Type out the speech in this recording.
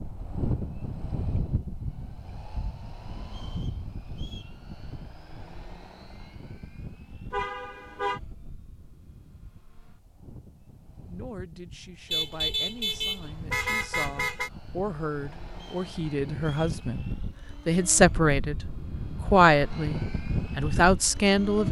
Nor did she show by any sign that she saw or heard or heeded her husband. They had separated, quietly, and without scandal of